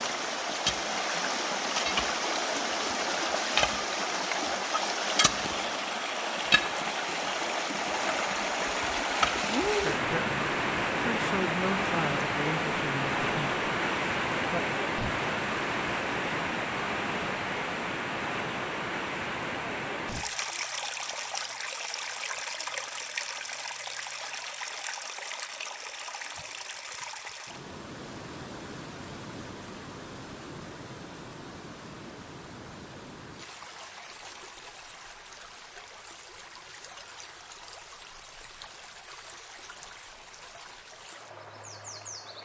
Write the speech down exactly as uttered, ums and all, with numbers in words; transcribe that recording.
Showed no signs of relinquishing his attempt, but